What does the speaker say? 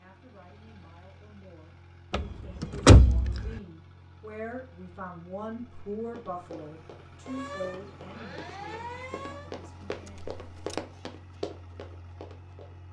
After riding a mile or more, we came to a small ravine, where we found one poor buffalo, too old and emaciated.